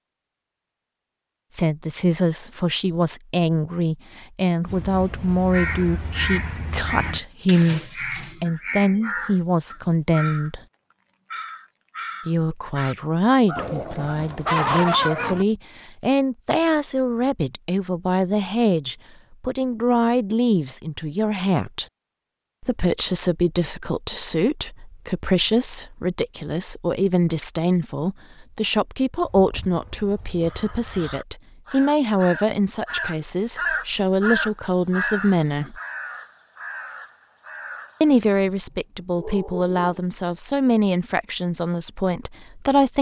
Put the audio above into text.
said the scissors, for she was angry, and without more ado she cut him, and then he was condemned. "You're quite right," replied the Goblin cheerfully, "and there's a rabbit over by the hedge, putting dried leaves into your hat." The purchaser be difficult to suit, capricious, ridiculous, or even disdainful, the shopkeeper ought not to appear to perceive it. He may, however, in such cases, show a little coldness of manner. Many very respectable people allow themselves so many infractions on this point that I think